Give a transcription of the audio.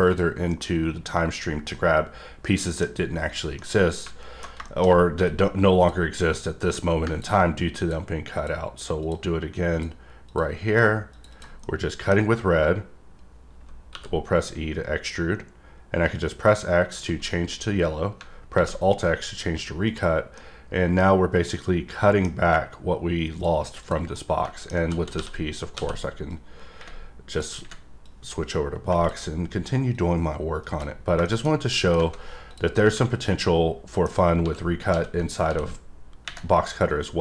further into the time stream to grab pieces that didn't actually exist, or that no longer exist at this moment in time due to them being cut out. So we'll do it again right here. We're just cutting with red. We'll press E to extrude, and I can just press X to change to yellow, press Alt X to change to recut, and now we're basically cutting back what we lost from this box. And with this piece, of course, I can just switch over to box and continue doing my work on it. But I just wanted to show that there's some potential for fun with recut inside of Box Cutter as well.